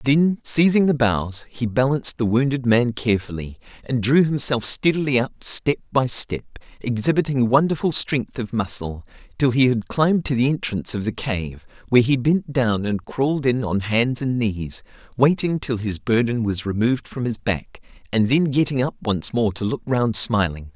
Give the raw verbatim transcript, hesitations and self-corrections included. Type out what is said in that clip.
Then, seizing the boughs, he balanced the wounded man carefully and drew himself steadily up step by step, exhibiting wonderful strength of muscle, till he had climbed to the entrance of the cave, where he bent down and crawled in on hands and knees, waiting till his burden was removed from his back, and then getting up once more to look round smiling.